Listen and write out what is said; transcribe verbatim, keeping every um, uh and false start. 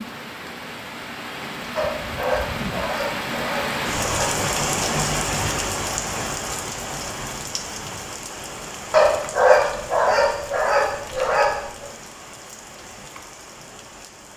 (no speech)